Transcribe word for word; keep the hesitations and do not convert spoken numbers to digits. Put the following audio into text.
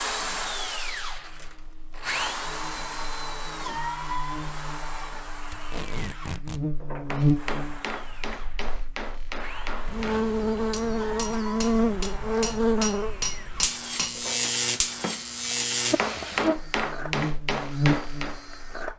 (no speech)